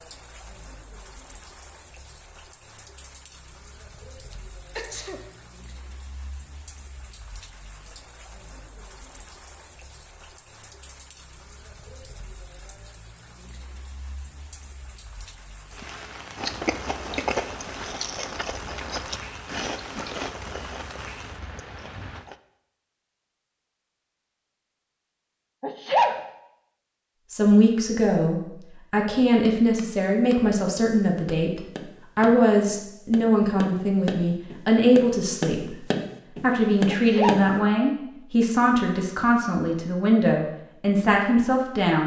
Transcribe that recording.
Some weeks ago, I can, if necessary, make myself certain of the date. I was, no uncommon thing with me, unable to sleep. After being treated in that way, he sauntered disconsolately to the window and sat himself down